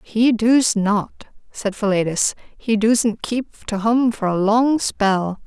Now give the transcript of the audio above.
"He does not," said Philetus. "He doesn't keep to hum for a long spell."